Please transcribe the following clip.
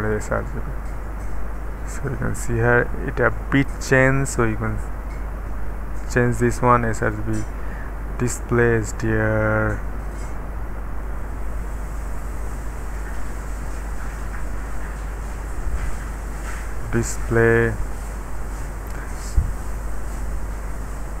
So you can see here it a bit change, so you can change this one. sRGB display HDR, display.